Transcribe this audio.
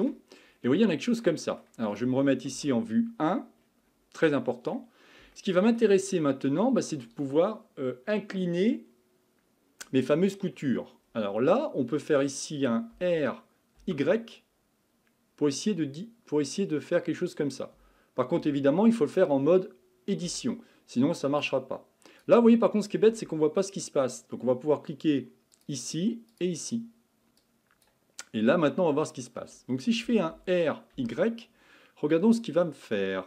Et vous voyez, on a quelque chose comme ça. Alors, je vais me remettre ici en vue 1, très important. Ce qui va m'intéresser maintenant, c'est de pouvoir incliner mes fameuses coutures. Alors là, on peut faire ici un RY pour essayer de faire quelque chose comme ça. Par contre, évidemment, il faut le faire en mode édition. Sinon, ça ne marchera pas. Là, vous voyez, par contre, ce qui est bête, c'est qu'on ne voit pas ce qui se passe. Donc, on va pouvoir cliquer ici et ici. Et là, maintenant, on va voir ce qui se passe. Donc, si je fais un RY, regardons ce qu'il va me faire.